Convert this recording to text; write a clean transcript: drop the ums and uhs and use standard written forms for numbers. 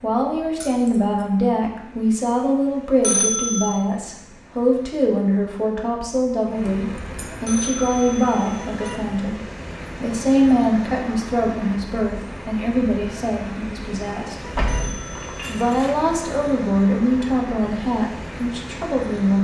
While we were standing about on deck, we saw the little brig drifting by us, hove to under her foretopsail double rig, and she glided by like a phantom. The same man cut his throat in his berth, and everybody said he was possessed. But I lost overboard a new tarpaulin hat, which troubled me more.